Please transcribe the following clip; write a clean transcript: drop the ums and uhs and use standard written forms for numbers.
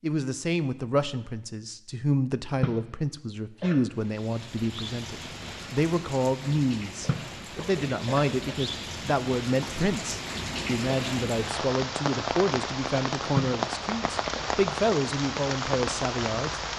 It was the same with the Russian princes, to whom the title of prince was refused when they wanted to be presented. They were called knees, but they did not mind it because that word meant prince. You imagine that I had swallowed 2 of the porters to be found at the corner of the streets, big fellows whom you call in Paris Savoyards,